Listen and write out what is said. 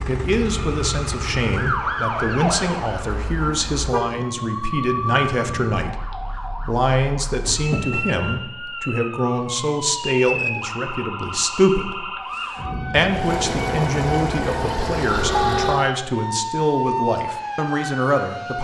It is with a sense of shame that the wincing author hears his lines repeated night after night, lines that seem to him to have grown so stale and disreputably stupid, and which the ingenuity of the players contrives to instill with life. For some reason or other,